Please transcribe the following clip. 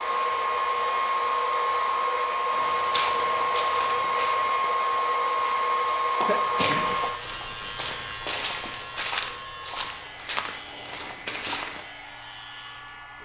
(no speech)